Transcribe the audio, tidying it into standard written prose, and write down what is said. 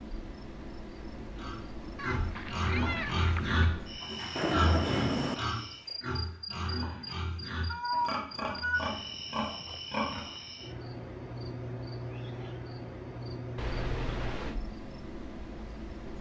(no speech)